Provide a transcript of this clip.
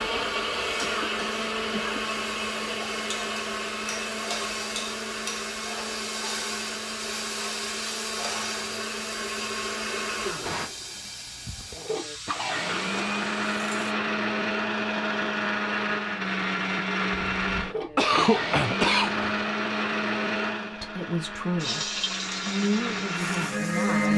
It was true. I knew it was not.